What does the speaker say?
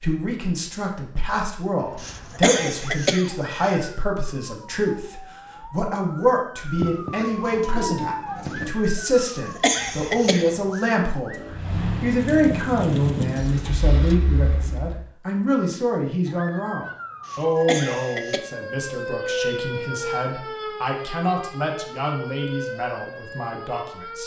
to reconstruct a past world, doubtless with a view to the highest purposes of truth. What a work to be in any way present at, to assist in, though only as a lamp-holder." "He's a very kind old man, Mr. Sedley," Rebecca said. "I'm really sorry he's gone wrong." "Oh no," said Mr. Brooks, shaking his head. "I cannot let young ladies meddle with my documents.